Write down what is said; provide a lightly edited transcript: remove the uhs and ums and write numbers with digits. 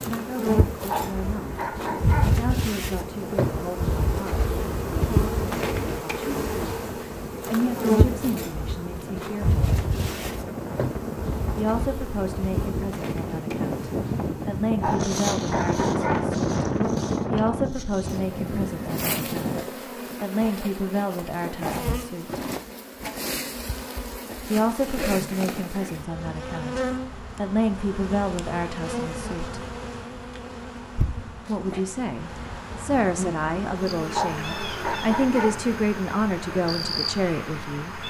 And yet the gypsy information makes me fearful. He also proposed to make him president on that account. At length he prevailed in with Aretas in his suit. He also proposed to make him presents on that account. At length he prevailed with Aretas in his suit. What would you say? Sir, said I, a little ashamed, I think it is too great an honor to go into the chariot with you.